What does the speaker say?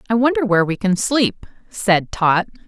"I wonder where we can sleep," said Tot.